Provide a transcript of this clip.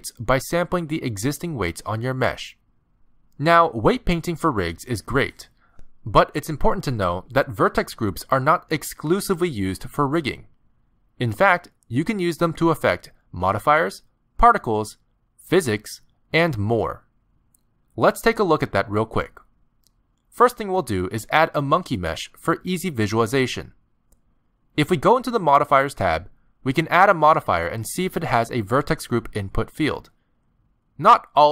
by sampling the existing weights on your mesh. Now, weight painting for rigs is great, but it's important to know that vertex groups are not exclusively used for rigging. In fact, you can use them to affect modifiers, particles, physics, and more. Let's take a look at that real quick. First thing we'll do is add a monkey mesh for easy visualization. If we go into the Modifiers tab, we can add a modifier and see if it has a vertex group input field. Not all